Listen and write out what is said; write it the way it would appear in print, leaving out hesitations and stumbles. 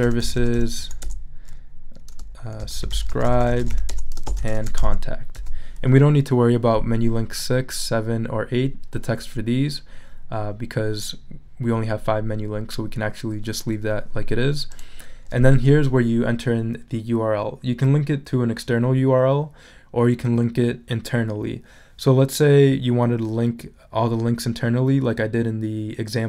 services, subscribe, and contact. And we don't need to worry about menu link 6, 7, or 8, the text for these, because we only have 5 menu links, so we can actually just leave that like it is. And then here's where you enter in the URL. You can link it to an external URL, or you can link it internally. So let's say you wanted to link all the links internally, like I did in the example